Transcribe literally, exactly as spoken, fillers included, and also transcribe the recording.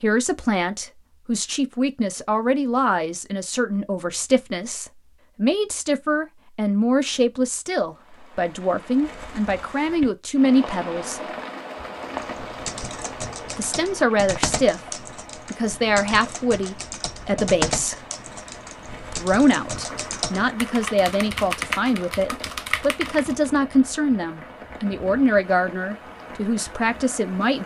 Here is a plant whose chief weakness already lies in a certain overstiffness, made stiffer and more shapeless still by dwarfing and by cramming with too many petals. The stems are rather stiff because they are half woody at the base, thrown out, not because they have any fault to find with it, but because it does not concern them, and the ordinary gardener, to whose practice it might